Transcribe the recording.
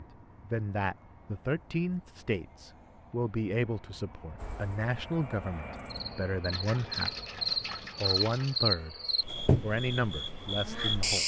than that the 13 states will be able to support a national government better than 1/2, or 1/3, or any number less than whole.